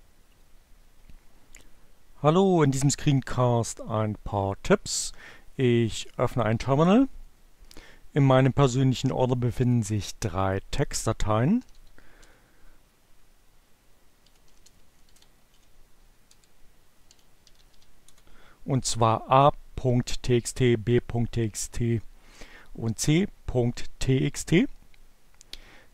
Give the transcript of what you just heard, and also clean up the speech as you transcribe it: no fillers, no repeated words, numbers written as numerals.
Hallo, in diesem Screencast ein paar Tipps. Ich öffne ein Terminal. In meinem persönlichen Ordner befinden sich 3 Textdateien. Und zwar a.txt, b.txt und c.txt.